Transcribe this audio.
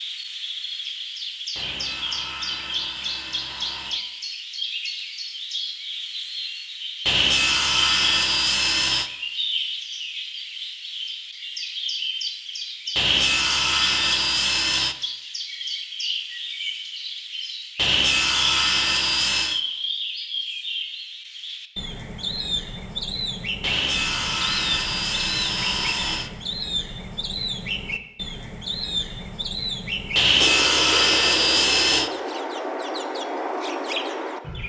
(no speech)